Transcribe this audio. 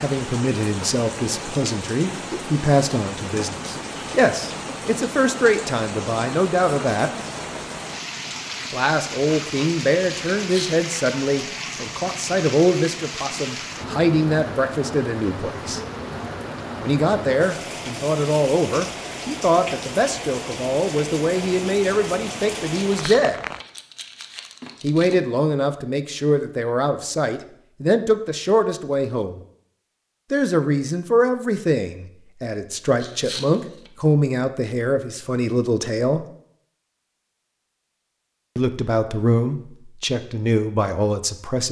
Having permitted himself this pleasantry, he passed on to business. Yes, it's a first-rate time to buy, no doubt of that. Last old King Bear turned his head suddenly and caught sight of old Mr. Possum hiding that breakfast in a new place. When he got there and thought it all over, he thought that the best joke of all was the way he had made everybody think that he was dead. He waited long enough to make sure that they were out of sight, and then took the shortest way home. "There's a reason for everything," added Striped Chipmunk, combing out the hair of his funny little tail. He looked about the room, checked anew by all its oppressive